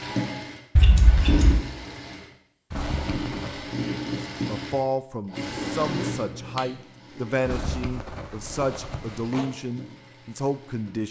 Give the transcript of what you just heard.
A fall from some such height, the vanishing of such a delusion, his hope condition.